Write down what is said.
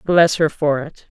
Bless her for it.